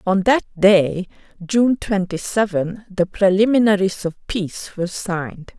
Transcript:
On that day, June 27, the preliminaries of peace were signed.